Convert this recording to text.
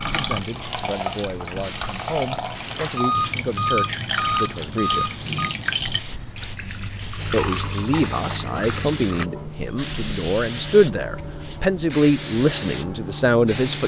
Things ended, providing the boy with a large sum at home. Once a week, he'd go to church, which was agreed to. But was to leave us, I accompanied him to the door and stood there, pensively listening to the sound of his footsteps.